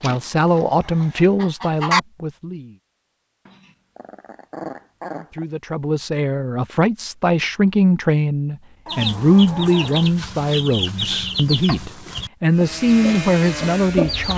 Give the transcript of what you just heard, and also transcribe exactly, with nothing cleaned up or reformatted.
while sallow autumn fills thy lap with leaves. Through the troublous air affrights thy shrinking train, and rudely rends thy robes from the heat, and the scene where his melody chimes